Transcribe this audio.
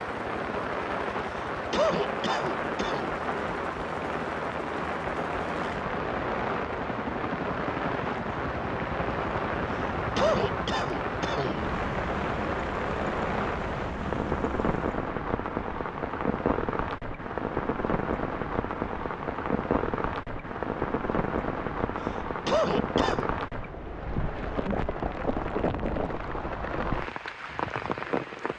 (no speech)